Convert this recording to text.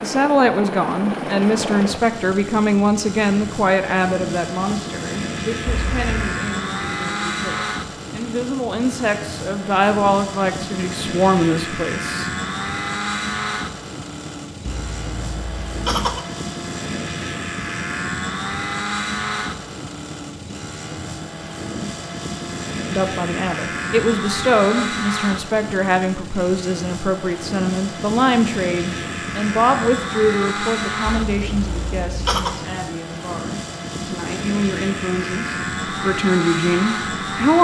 The satellite was gone, and Mr. Inspector, becoming once again the quiet abbot of that monastery, dipped his pen in his hand. Invisible insects of diabolical activity swarm in this place. Up by the abbot. It was bestowed, Mr. Inspector having proposed as an appropriate sentiment, the lime trade, and Bob withdrew to report the commendations of the guests in his abbey at the bar. "Tonight, you and your influences," returned Eugene.